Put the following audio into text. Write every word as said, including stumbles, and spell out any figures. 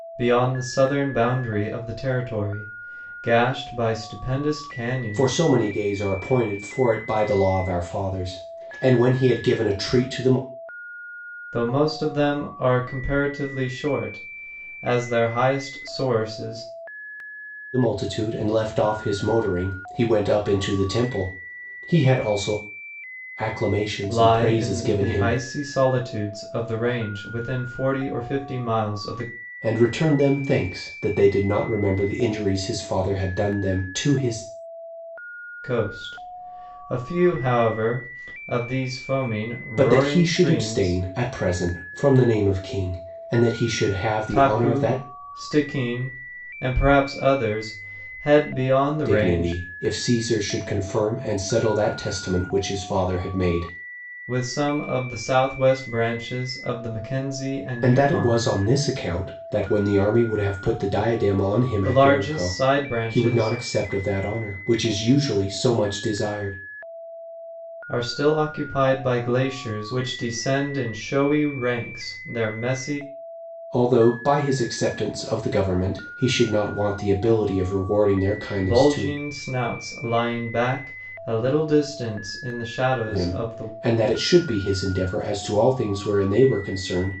beyond the southern boundary of the territory, gashed by stupendous canyons. For so many days are appointed for it by the law of our fathers, and when he had given a treat to them, though most of them are comparatively short, as their highest sources, the multitude, and left off his motoring, he went up into the temple. He had also acclamations and praises given him. Lie in the icy solitudes of the range within forty or fifty miles of the and returned them thanks that they did not remember the injuries his father had done them to his coast. A few, however, of these foaming, but that he should abstain at present from the name of king, and that he should have the Tapu, honor of that Stickeen, and perhaps others, head beyond the dignity, range, if Caesar should confirm and settle that testament which his father had made, with some of the southwest branches of the Mackenzie and and that it was on this account that when the army would have put the diadem on him, the at largest Jericho, side branches, he would not accept of that honor, which is usually so much desired, are still occupied by glaciers which descend in showy ranks, their messy. Although by his acceptance of the government he should not want the ability of rewarding their kindness, bulging to snouts lying back a little distance in the shadows him, of the and that it should be his endeavor as to all things wherein they were concerned